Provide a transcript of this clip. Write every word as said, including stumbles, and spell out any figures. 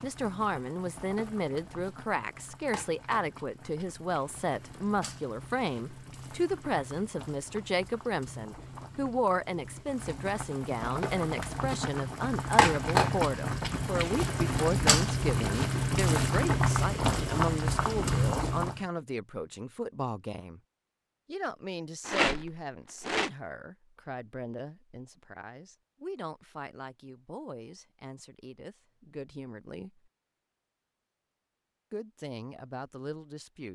Mister Harmon was then admitted through a crack scarcely adequate to his well-set, muscular frame to the presence of Mister Jacob Remsen, who wore an expensive dressing gown and an expression of unutterable boredom. For a week before Thanksgiving, there was great excitement among the schoolgirls on account of the approaching football game. "You don't mean to say you haven't seen her?" cried Brenda in surprise. "We don't fight like you boys," answered Edith, good-humoredly. Good thing about the little dispute